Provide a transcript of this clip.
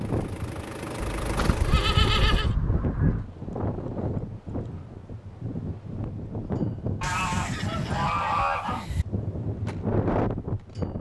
(no speech)